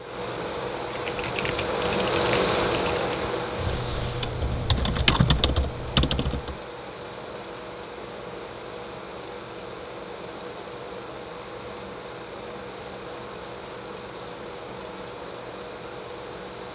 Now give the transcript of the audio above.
(no speech)